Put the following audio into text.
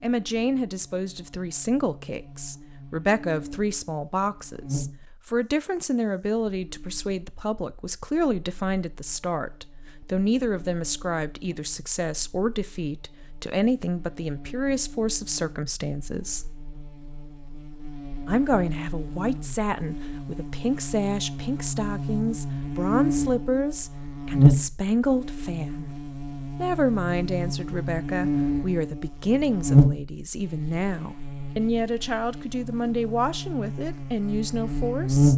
Emma Jane had disposed of 3 single cakes, Rebecca of 3 small boxes, for a difference in their ability to persuade the public was clearly defined at the start, though neither of them ascribed either success or defeat to anything but the imperious force of circumstances. "I'm going to have a white satin with a pink sash, pink stockings, bronze slippers, and a spangled fan." "Never mind," answered Rebecca. "We are the beginnings of ladies, even now." "And yet a child could do the Monday washing with it, and use no force?"